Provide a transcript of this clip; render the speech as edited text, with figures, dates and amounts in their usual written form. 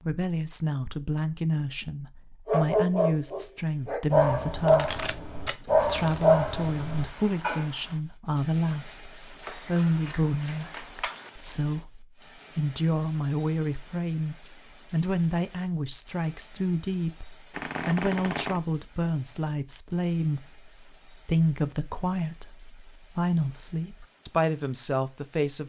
rebellious now to blank inertion, my unused strength demands a task. Travel and toil and full exertion are the last, only boon I ask. So, endure my weary frame, and when thy anguish strikes too deep, and when all troubled burns life's flame, think of the quiet, final sleep. In spite of himself, the face of